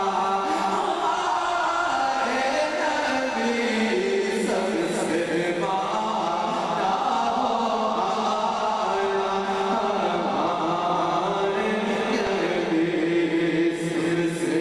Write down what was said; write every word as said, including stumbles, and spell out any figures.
(no speech)